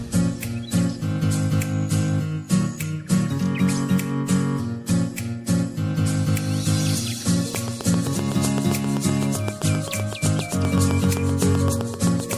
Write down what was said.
(no speech)